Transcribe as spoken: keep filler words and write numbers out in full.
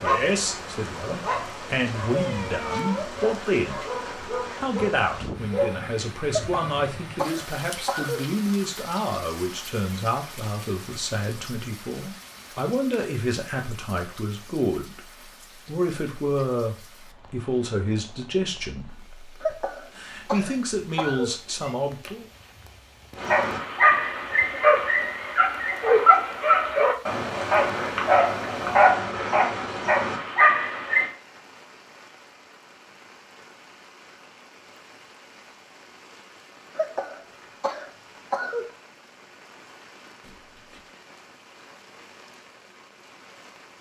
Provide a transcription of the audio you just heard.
Yes, said the other. And when done, what then? I'll get out when dinner has oppressed one. I think it is perhaps the gloomiest hour which turns up out of the sad twenty-four. I wonder if his appetite was good, or if it were, if also his digestion. He thinks at meals some odd thought.